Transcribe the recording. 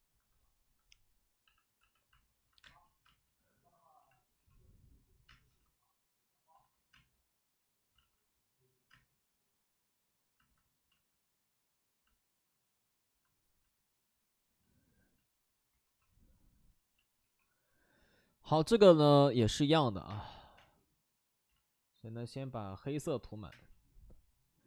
好，这个呢也是一样的啊。所以呢，先把黑色涂满。